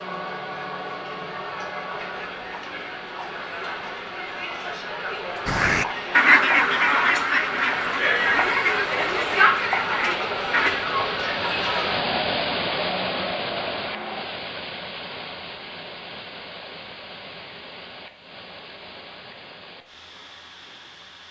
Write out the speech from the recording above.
(no speech)